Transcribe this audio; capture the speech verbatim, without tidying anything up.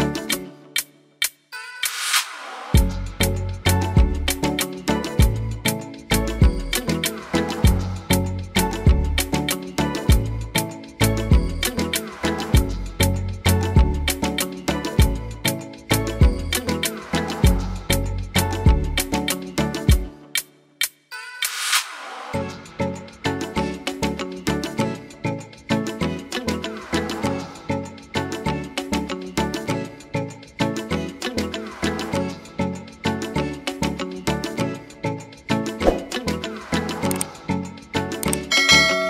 (no speech)